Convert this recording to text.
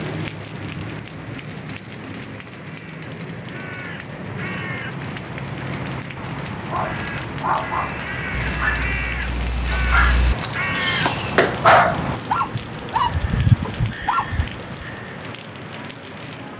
(no speech)